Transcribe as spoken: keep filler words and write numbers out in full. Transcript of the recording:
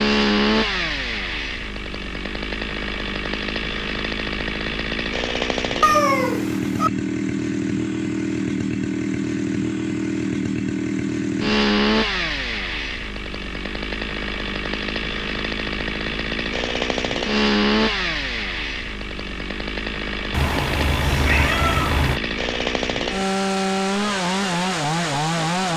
(no speech)